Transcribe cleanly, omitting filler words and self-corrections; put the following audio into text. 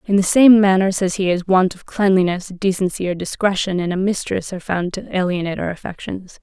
In the same manner, says he, as want of cleanliness, decency, or discretion in a mistress are found to alienate our affections.